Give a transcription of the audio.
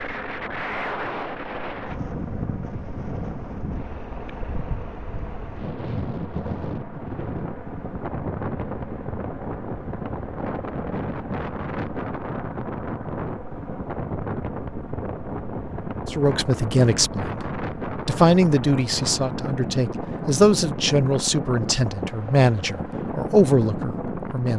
Mr. Rokesmith again explained, defining the duties he sought to undertake as those of general superintendent or manager or overlooker or